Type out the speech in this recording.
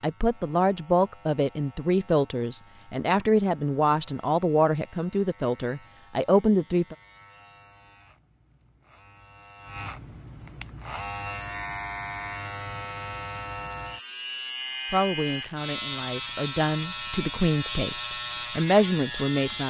I put the large bulk of it in 3 filters, and after it had been washed and all the water had come through the filter, I opened the 3 probably encountered in life are done to the queen's taste, and measurements were made from